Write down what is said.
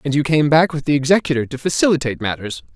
and you came back with the executor to facilitate matters.